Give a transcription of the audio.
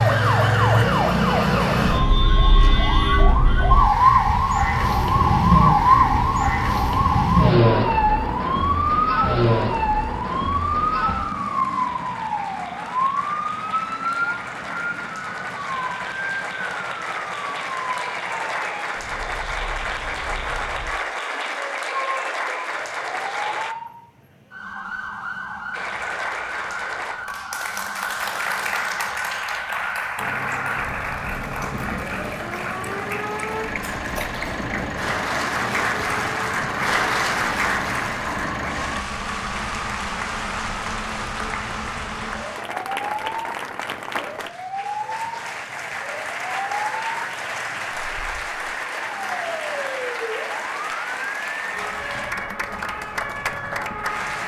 (no speech)